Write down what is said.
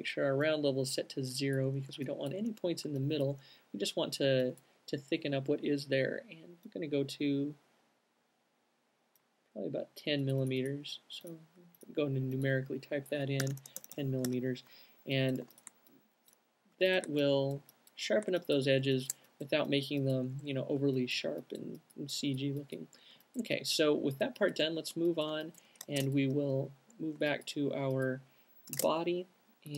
Make sure our round level is set to 0 because we don't want any points in the middle. We just want to thicken up what is there, and we're going to go to probably about 10 millimeters. So I'm going to numerically type that in, 10 millimeters, and that will sharpen up those edges without making them, overly sharp and CG looking. Okay, so with that part done, let's move on, and we will move back to our body.